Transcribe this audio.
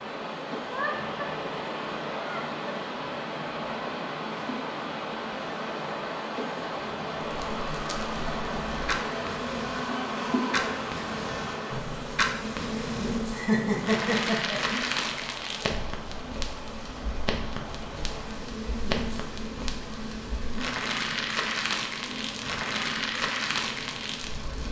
(no speech)